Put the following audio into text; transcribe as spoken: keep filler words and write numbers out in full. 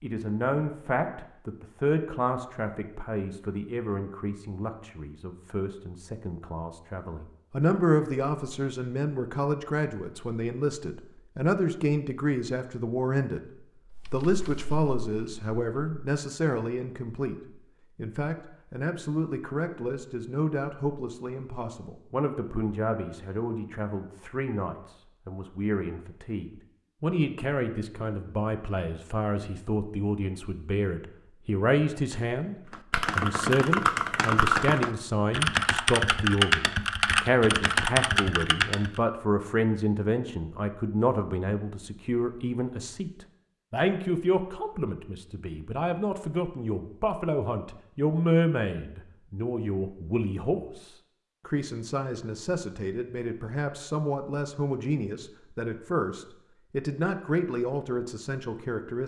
It is a known fact that the third-class traffic pays for the ever-increasing luxuries of first and second-class travelling. A number of the officers and men were college graduates when they enlisted, and others gained degrees after the war ended. The list which follows is, however, necessarily incomplete. In fact, an absolutely correct list is no doubt hopelessly impossible. One of the Punjabis had already travelled three nights and was weary and fatigued. When he had carried this kind of byplay as far as he thought the audience would bear it, he raised his hand, and his servant, understanding the sign, stopped the organ. The carriage was packed already, and but for a friend's intervention, I could not have been able to secure even a seat. "Thank you for your compliment, Mister B, but I have not forgotten your buffalo hunt, your mermaid, nor your woolly horse." Increase in size necessitated made it perhaps somewhat less homogeneous than at first. It did not greatly alter its essential characteristics.